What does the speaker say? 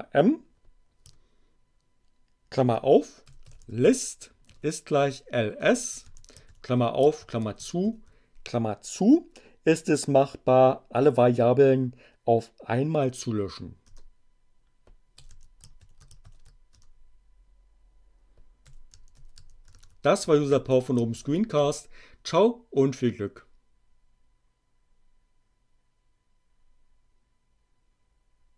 m, Klammer auf, List ist gleich ls, Klammer auf, Klammer zu, ist es machbar, alle Variablen auf einmal zu löschen. Das war User Power von Open Screencast. Ciao und viel Glück!